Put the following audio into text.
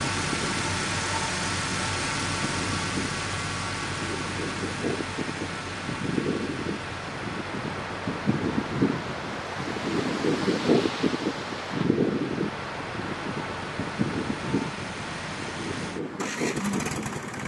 (no speech)